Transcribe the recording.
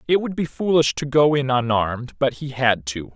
It would be foolish to go in unarmed, but he had to.